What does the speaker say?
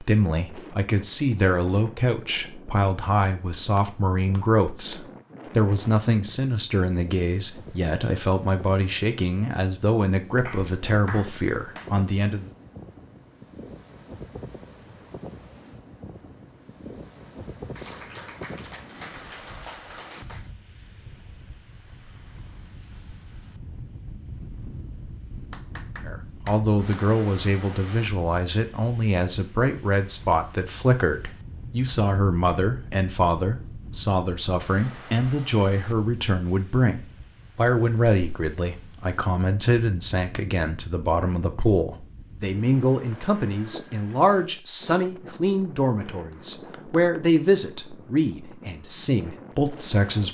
Dimly, I could see there a low couch, piled high with soft marine growths. There was nothing sinister in the gaze, yet I felt my body shaking as though in the grip of a terrible fear. On the end of although the girl was able to visualize it only as a bright red spot that flickered. You saw her mother and father, saw their suffering, and the joy her return would bring. "Fire when ready, Gridley," I commented and sank again to the bottom of the pool. They mingle in companies in large, sunny, clean dormitories, where they visit, read, and sing. Both sexes